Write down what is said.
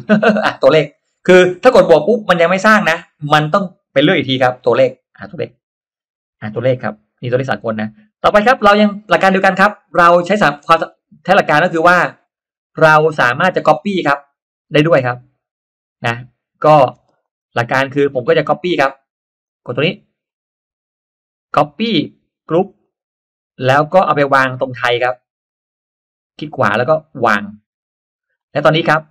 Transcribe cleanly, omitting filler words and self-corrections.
ตัวเลขคือถ้ากดบวกปุ๊บมันยังไม่สร้างนะมันต้องไปเลือกอีกทีครับตัวเลขตัวเลขครับนี่ตัวเลขสากลนะต่อไปครับเรายังหลักการเดียวกันครับเราใช้หลักการก็คือว่าเราสามารถจะ copy ครับได้ด้วยครับนะก็หลักการคือผมก็จะ copy ครับกดตัวนี้ copy group แล้วก็เอาไปวางตรงไทยครับคลิกขวาแล้วก็วางและตอนนี้ครับ